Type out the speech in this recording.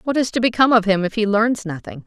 What is to become of him if he learns nothing?